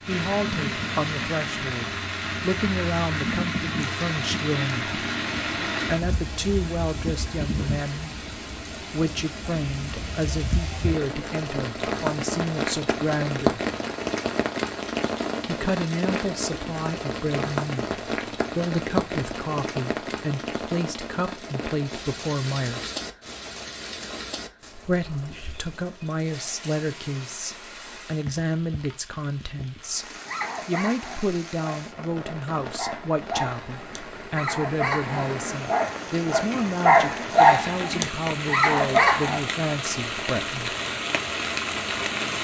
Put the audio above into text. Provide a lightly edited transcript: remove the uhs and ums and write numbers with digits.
He halted on the threshold, looking around the comfortably furnished room, and at the two well-dressed young men which it framed, as if he feared to enter on a scene of such grandeur. He cut an ample supply of bread and meat, filled a cup with coffee, and placed cup and plate before Myers. Breton took up Myers' letter case and examined its contents. "You might put it down Rowton House, Whitechapel," answered Edward Malleson. "There is more magic in a £1,000 reward than you fancy, Breton."